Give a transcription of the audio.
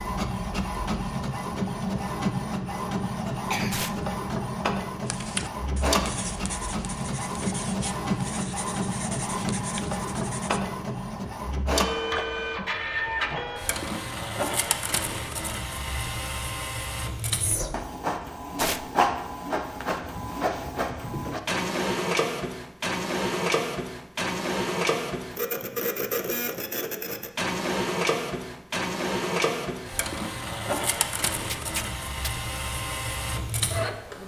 (no speech)